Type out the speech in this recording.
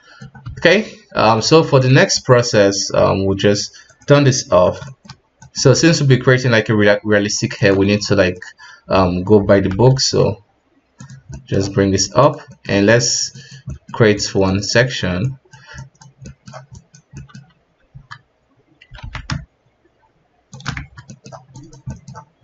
Okay, so for the next process, we'll just turn this off. So since we'll be creating like a realistic hair, we need to like go by the book. So just bring this up and let's create one section.